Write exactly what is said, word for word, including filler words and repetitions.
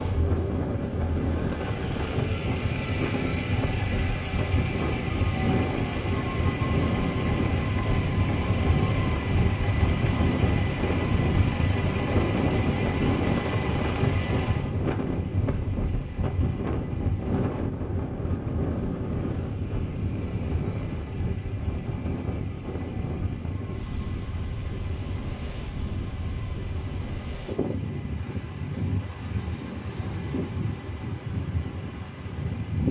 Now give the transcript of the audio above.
(no speech)